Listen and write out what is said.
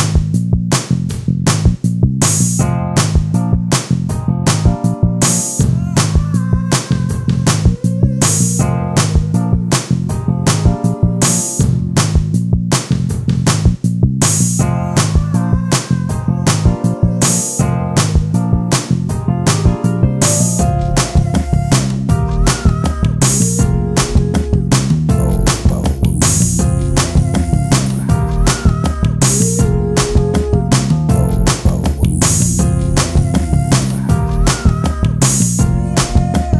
(no speech)